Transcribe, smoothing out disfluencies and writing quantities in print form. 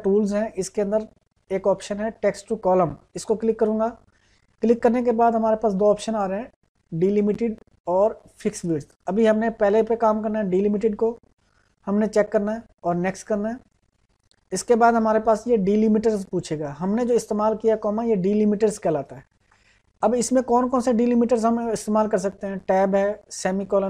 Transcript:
Tools हैं, इसके अंदर एक ऑप्शन है टेक्स्ट टू कॉलम, इसको क्लिक करूंगा। क्लिक करने के बाद हमारे पास 2 ऑप्शन आ रहे हैं, डिलिमिटेड और फिक्स विड्थ। अभी हमने पहले पे काम करना है, डिलिमिटेड को हमने चेक करना है और नेक्स्ट करना है। इसके बाद हमारे पास ये डिलिमिटर्स पूछेगा, हमने जो इस्तेमाल किया कॉमा ये डिलिमिटर्स कहलाता है। अब इसमें कौन कौन से डिलिमिटर्स हम इस्तेमाल कर सकते हैं, टैब है, सेमीकोलन